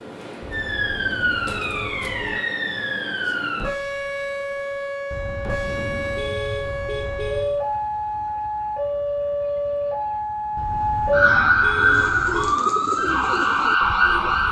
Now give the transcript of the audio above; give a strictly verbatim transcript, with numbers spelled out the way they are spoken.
(no speech)